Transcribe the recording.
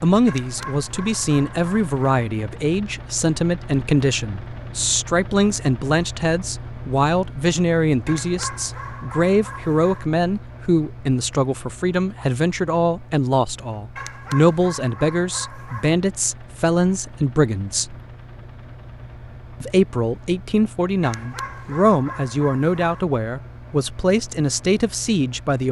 Among these was to be seen every variety of age, sentiment, and condition. Striplings and blanched heads, wild, visionary enthusiasts, grave, heroic men who, in the struggle for freedom, had ventured all and lost all. Nobles and beggars, bandits, felons, and brigands. Of April 1849, Rome, as you are no doubt aware, was placed in a state of siege by the